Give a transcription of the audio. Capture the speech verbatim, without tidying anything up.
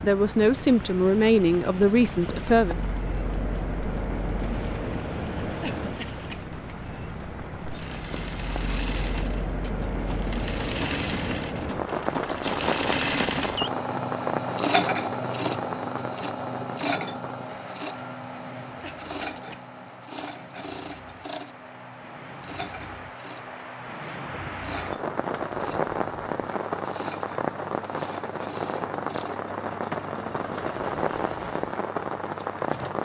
There was no symptom remaining of the recent effervescence.